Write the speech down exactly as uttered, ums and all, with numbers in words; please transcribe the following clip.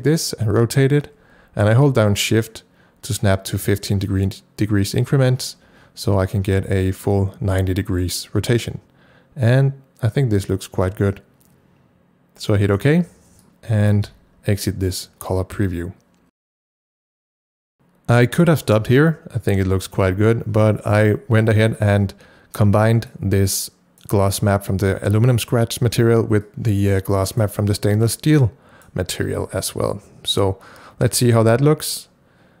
this and rotate it, and I hold down Shift to snap to fifteen degree, degrees increments, so I can get a full ninety degrees rotation. And I think this looks quite good. So I hit OK and exit this color preview. I could have stopped here. I think it looks quite good, but I went ahead and combined this gloss map from the aluminum scratch material with the uh, gloss map from the stainless steel material as well. So let's see how that looks.